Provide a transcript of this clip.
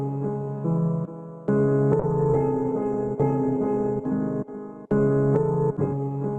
(no speech)